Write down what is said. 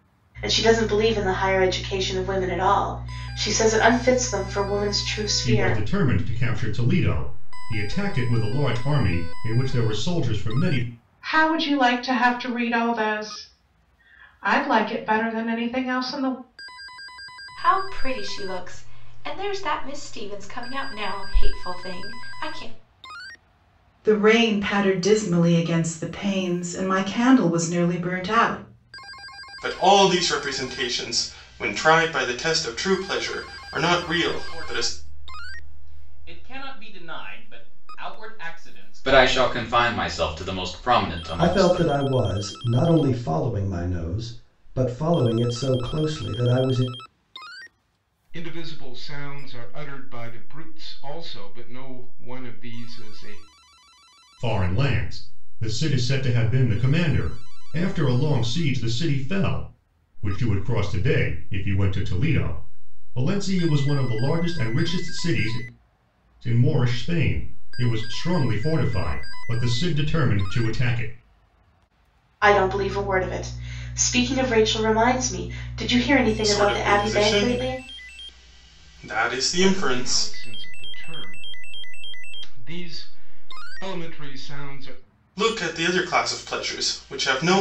And she doesn't believe in the higher education of women at all. She says it unfits them for women's true sphere. He was determined to capture Toledo. He attacked it with a large army in which there were soldiers from many... How would you like to have to read all those? I'd like it better than anything else in the... How pretty she looks. And there's that Miss Stevens coming out now, hateful thing. I can't... The rain pattered dismally against the panes, and my candle was nearly burnt out. But all these representations, when tried by the test of true pleasure, are not real. It cannot be denied, but outward accidents... But I shall confine myself to the most prominent amongst them. I felt that I was, not only following my nose, but following it so closely that I was... Indivisible sounds are uttered by the brutes also, but no one of these is a... Foreign lands. The Cid is said to have been the commander. After a long siege, the city fell, which you would cross today if you went to Toledo. Valencia was one of the largest and richest cities in Moorish Spain. It was strongly fortified, but the Cid determined to attack it. I don't believe a word of it. Speaking of Rachel reminds me, did you hear anything about the Abbey Bank lately? That is the inference. These elementary sounds are... Look at the other class of pleasures, which have no